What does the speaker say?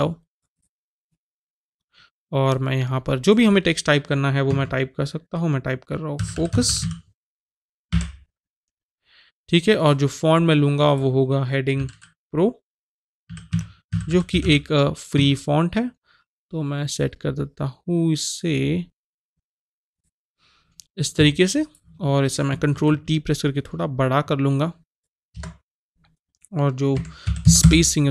और मैं यहाँ पर जो भी हमें टेक्स्ट टाइप करना है वो मैं टाइप कर सकता हूँ। मैं टाइप कर रहा हूँ फोकस, ठीक है। और जो फॉन्ट मैं लूँगा वो होगा हेडिंग प्रो, जो कि एक फ्री फॉन्ट है। तो मैं सेट कर देता हूँ इससे इस तरीके से, और इसे मैं Ctrl+T प्रेस करके थोड़ा बड़ा कर लूँगा, और जो स्पेसिंग